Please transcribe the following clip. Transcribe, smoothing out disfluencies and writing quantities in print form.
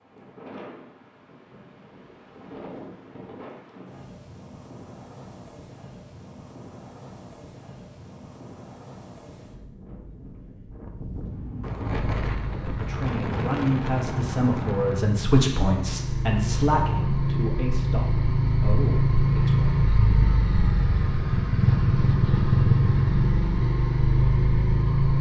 Train running past the semaphores and switch points and slacking to a stop. Oh, it's running.